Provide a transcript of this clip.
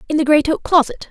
In the great oak closet.